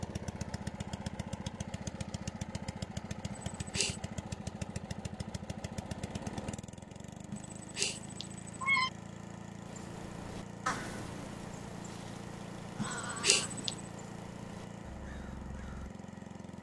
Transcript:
(no speech)